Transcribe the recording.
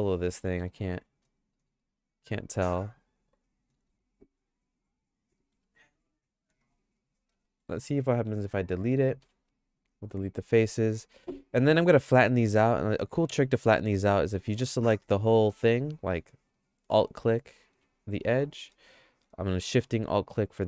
Follow this thing. I can't tell. Let's see what happens if I delete it. We'll delete the faces. And then I'm going to flatten these out. And a cool trick to flatten these out is if you just select the whole thing, like alt-click the edge. I'm going to shifting alt-click for